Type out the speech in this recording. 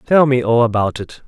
Tell me all about it.